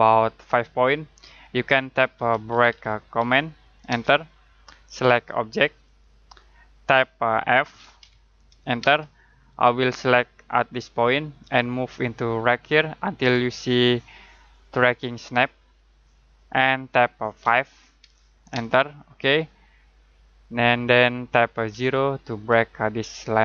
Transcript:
about 5 points. You can tap break command, enter, select object, type F, enter. I will select at this point and move into right here until you see tracking snap, and tap 5, enter. Okay, and then tap 0 to break this line.